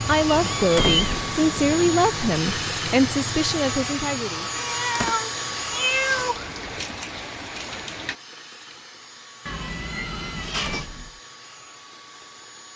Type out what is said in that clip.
I love Philby, sincerely love him, and suspicion of his integrity.